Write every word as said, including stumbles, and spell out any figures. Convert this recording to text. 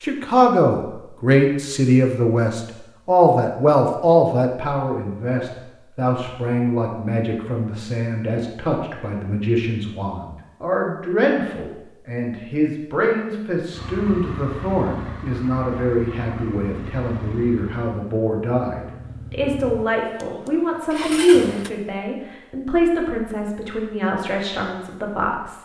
Chicago, great city of the West, all that wealth, all that power invest, thou sprang like magic from the sand, as touched by the magician's wand, are dreadful, and his brains festooned the thorn is not a very happy way of telling the reader how the boar died. It is delightful. We want something new, answered they, and placed the princess between the outstretched arms of the fox.